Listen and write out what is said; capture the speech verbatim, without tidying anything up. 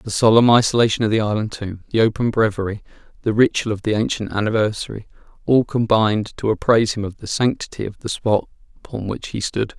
The solemn isolation of the island tomb, the open breviary, the ritual of the ancient anniversary, all combined to appraise him of the sanctity of the spot upon which he stood.